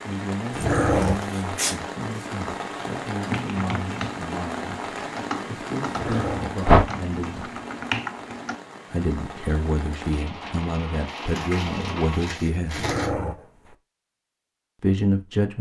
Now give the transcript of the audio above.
I didn't care whether she had come out of that bedroom or whether she had. Vision of judgment.